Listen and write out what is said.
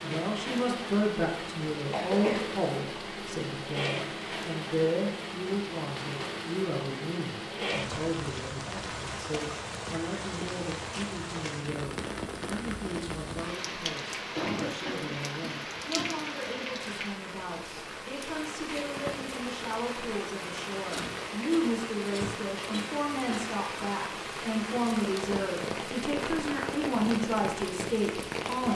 Now she must go back to your old hole, said the fairy, and there you will find her. You are with me. I told you that. So I like to know that everything in the world, everything is my very place. No longer able to swim about. It comes to get away from the shallow pools of the shore. You, Mr. Rayfish, and 4 men stop back and form the reserve to take prisoner anyone who tries to escape.